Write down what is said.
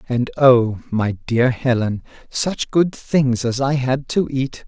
And oh, my dear Helen, such good things as I had to eat!